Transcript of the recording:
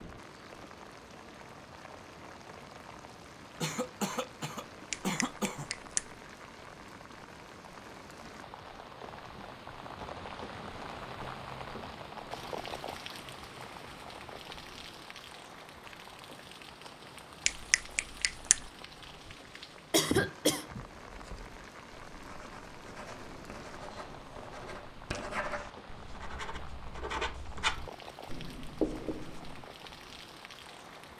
(no speech)